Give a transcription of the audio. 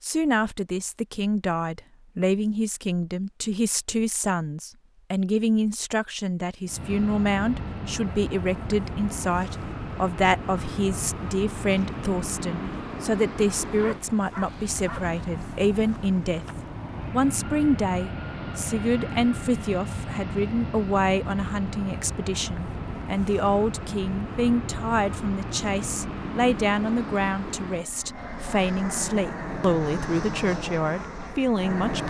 Soon after this the king died, leaving his kingdom to his 2 sons, and giving instruction that his funeral mound should be erected in sight of that of his dear friend Thorsten, so that their spirits might not be separated, even in death. One spring day, Sigurd and Frithjof had ridden away on a hunting expedition, and the old king, being tired from the chase, lay down on the ground to rest, feigning sleep. Slowly through the churchyard, feeling much